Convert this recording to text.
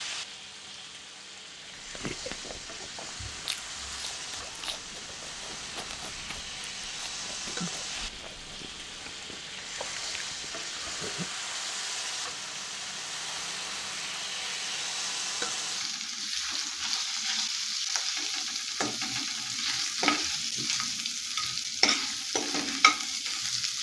(no speech)